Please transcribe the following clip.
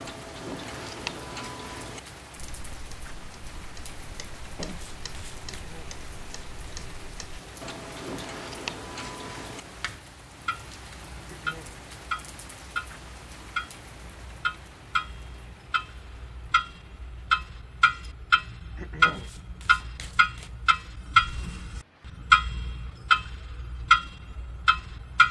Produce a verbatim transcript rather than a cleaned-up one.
(no speech)